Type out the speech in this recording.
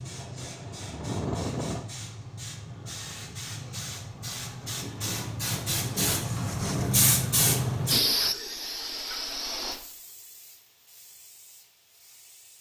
(no speech)